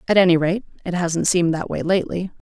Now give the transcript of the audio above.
At any rate, it hasn't seemed that way lately.